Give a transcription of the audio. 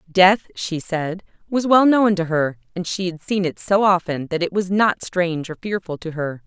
Death, she said, was well known to her, and she had seen it so often that it was not strange or fearful to her.